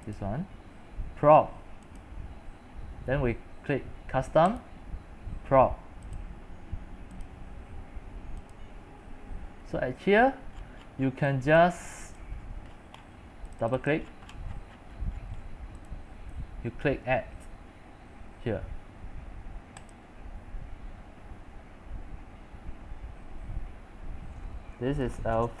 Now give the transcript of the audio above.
this one, prop. Then we click custom prop. So at here you can just double click, you click add here. This is Alpha